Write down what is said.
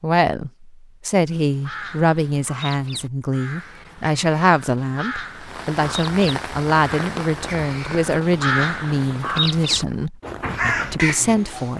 "Well," said he, rubbing his hands in glee, "I shall have the lamp, and I shall make Aladdin return to his original mean condition, to be sent for